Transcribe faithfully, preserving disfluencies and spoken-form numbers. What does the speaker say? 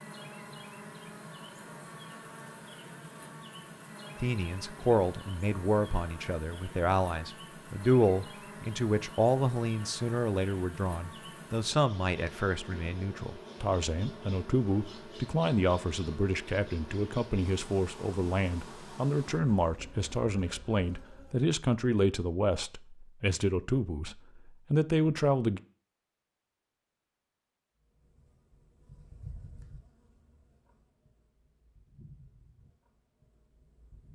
Athenians quarreled and made war upon each other with their allies, a duel into which all the Hellenes sooner or later were drawn, though some might at first remain neutral. Tarzan and Otubu declined the offers of the British captain to accompany his force over land on the return march, as Tarzan explained that his country lay to the west, as did Otubu's, and that they would travel to